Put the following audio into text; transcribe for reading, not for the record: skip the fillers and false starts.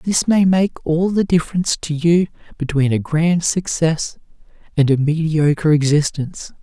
This may make all the difference to you between a grand success and a mediocre existence.